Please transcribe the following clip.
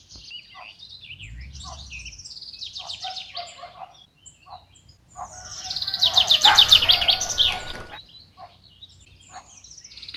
(no speech)